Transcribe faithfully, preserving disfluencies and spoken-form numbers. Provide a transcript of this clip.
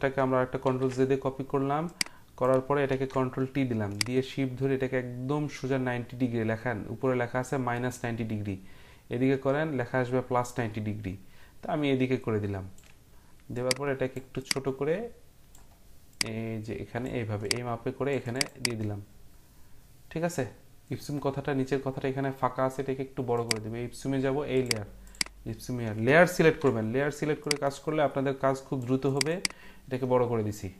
এটাকে আমরা একটা কন্ট্রোল জে দিয়ে কপি করলাম, করার পরে এটাকে কন্ট্রোল টি দিলাম, দিয়ে শিফট ধরে এটাকে একদম সোজা নাইনটি ডিগ্রি লেখা, উপরে লেখা আছে মাইনাস নাইনটি ডিগ্রি, এদিকে করেন লেখা আসবে প্লাস নাইনটি ডিগ্রি। তো আমি এদিকে করে দিলাম, দেওয়ার পরে এটাকে একটু ছোট করে এই যে এখানে এইভাবে এই মাপে করে এখানে দিয়ে দিলাম। ঠিক আছে, ইপসুম কথাটা নিচের কথাটা এখানে ফাঁকা আছে, এটাকে একটু বড় করে দেবে। ইপসুমে যাব, এই লেয়ার, ইপসুমে লেয়ার সিলেক্ট করবেন, লেয়ার সিলেক্ট করে কাজ করলে আপনাদের কাজ খুব দ্রুত হবে। এটাকে বড় করে দিছি।